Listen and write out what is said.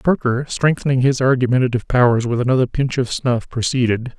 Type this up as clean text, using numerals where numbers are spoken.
Parker, strengthening his argumentative powers with another pinch of snuff, proceeded.